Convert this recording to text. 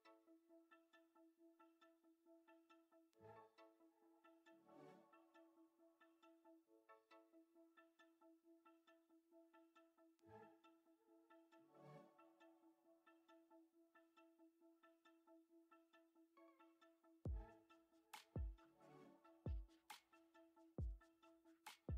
(no speech)